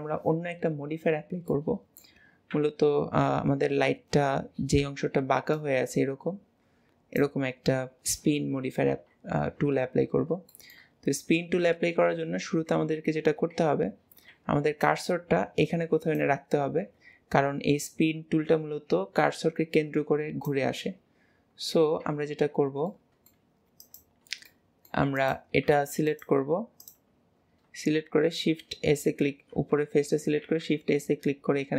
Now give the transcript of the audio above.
আমরা অন্য একটা মডিফায়ার অ্যাপ্লাই করব। মূলত আমাদের লাইটটা যে অংশটা বাঁকা হয়ে আছে এরকম একটা স্পিন মডিফায়ার টুল অ্যাপ্লাই করব। তো স্পিন টুল অ্যাপ্লাই করার জন্য শুরুতে আমাদেরকে যেটা করতে হবে, আমাদের কার্সরটা এখানে কোথাও এনে রাখতে হবে, কারণ এই স্পিন টুলটা মূলত কার্সরকে কেন্দ্র করে ঘুরে আসে। সো আমরা যেটা করব, আমরা এটা সিলেক্ট করব, সিলেক্ট করে শিফট এস এ ক্লিক, উপরে ফেসটা সিলেক্ট করে শিফট এস এ ক্লিক করে এখানে